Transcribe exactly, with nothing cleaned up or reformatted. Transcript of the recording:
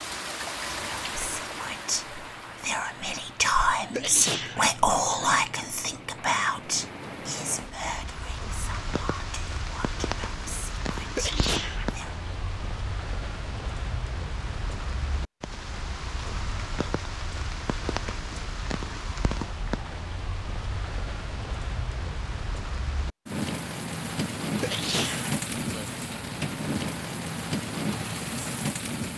Right. There are many times where all I can think about is murdering someone. Do you want to know a secret?